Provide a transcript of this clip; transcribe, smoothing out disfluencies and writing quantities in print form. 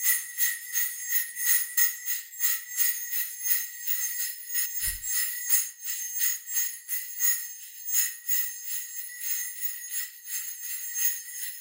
(no speech)